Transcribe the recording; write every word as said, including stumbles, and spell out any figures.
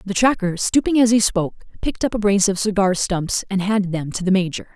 The tracker, stooping as he spoke, picked up a brace of cigar stumps and handed them to the Major.